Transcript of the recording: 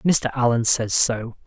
Mr. Allen says so.